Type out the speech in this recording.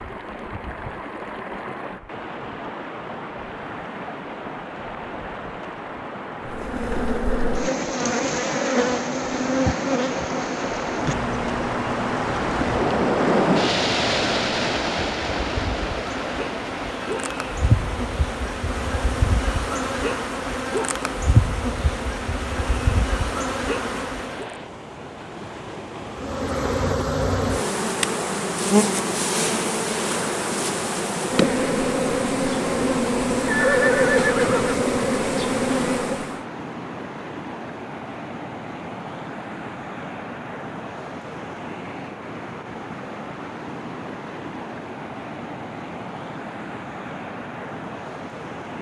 (no speech)